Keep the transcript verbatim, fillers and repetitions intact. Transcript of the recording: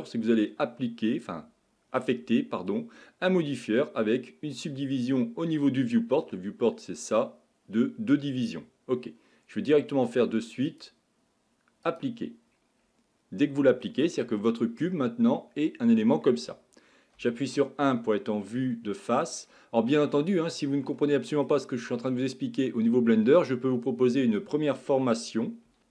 c'est que vous allez appliquer, enfin affecter, pardon, un modifier avec une subdivision au niveau du viewport. Le viewport, c'est ça, de deux divisions. Ok, je vais directement faire de suite appliquer. Dès que vous l'appliquez, c'est-à-dire que votre cube maintenant est un élément comme ça. J'appuie sur un pour être en vue de face. Alors bien entendu, hein, si vous ne comprenez absolument pas ce que je suis en train de vous expliquer au niveau Blender, je peux vous proposer une première formation